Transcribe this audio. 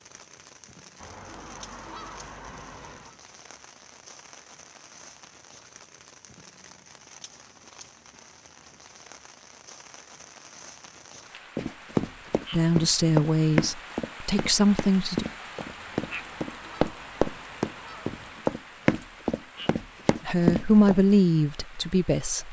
Down the stairways, take something to do. Her whom I believed to be Bess